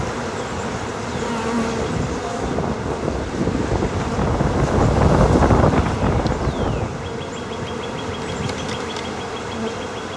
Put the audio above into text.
(no speech)